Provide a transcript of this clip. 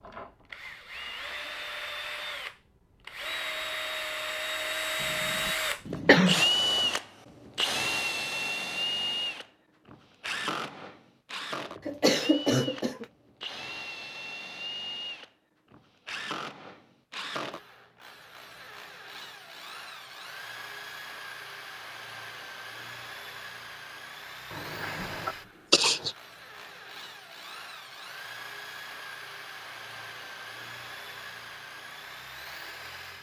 (no speech)